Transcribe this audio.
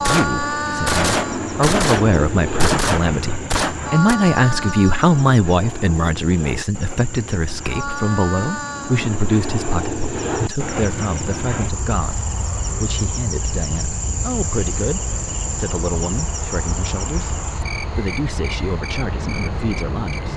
You, said he, are well aware of my present calamity, and might I ask of you how my wife and Marjorie Mason effected their escape from below? Lucian produced his pocketbook and took therefrom the fragment of God, which he handed to Diana. Oh, pretty good, said the little woman, shrugging her shoulders. For they do say she overcharges and underfeeds her lodgers.